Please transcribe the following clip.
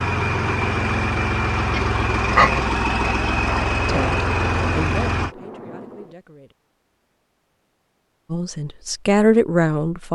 Patriotically decorated. And scattered it round.